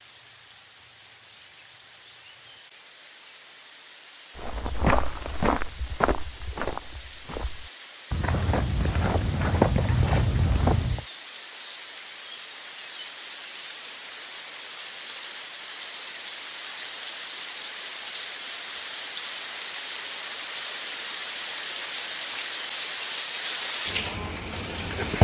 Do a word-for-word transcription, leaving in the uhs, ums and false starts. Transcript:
(no speech)